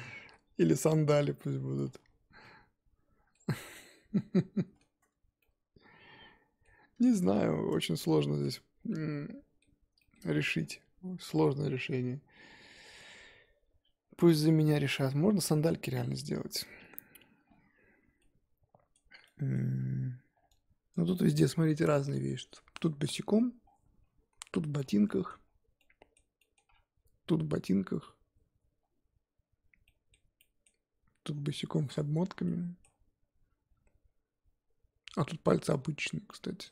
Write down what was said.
Или сандали пусть будут. Не знаю, очень сложно здесь решить. Сложное решение. Пусть за меня решат. Можно сандальки реально сделать. Ну тут везде, смотрите, разные вещи. Тут босиком, тут в ботинках, тут в ботинках, тут босиком с обмотками. А тут пальцы обычные, кстати.